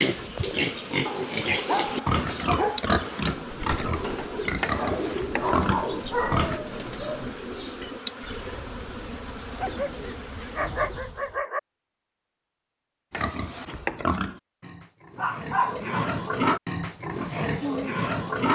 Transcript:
(no speech)